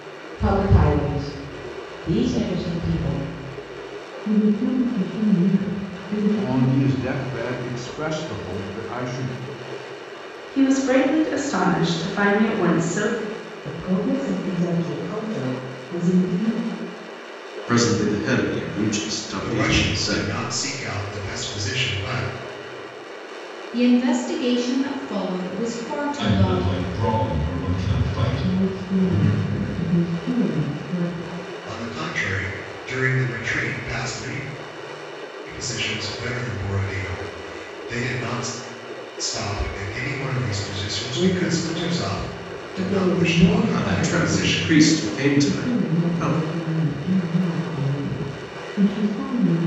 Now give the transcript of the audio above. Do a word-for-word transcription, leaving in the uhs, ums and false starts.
public highways. These interesting people. On his deathbed expressed the hope that I should. He was greatly astonished to find me at once so. The progress of intellectual culture was indeed. Presently the head of the egregious deputation said, "Did not seek out the best physician, but." The investigation that followed was far too long. I looked like brawling or looking at fighting. On the contrary, during the retreat past many positions better than Borodino, they did not stop at any one of these positions because Kutuzov did not wish to walk on that transition. Priest came to me. Oh.